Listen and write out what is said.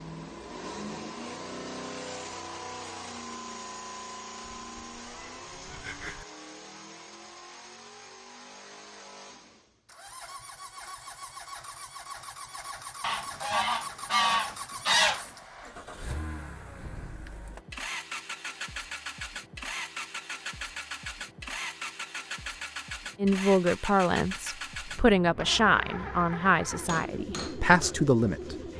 In vulgar parlance, putting up a shine on high society. Pass to the limit.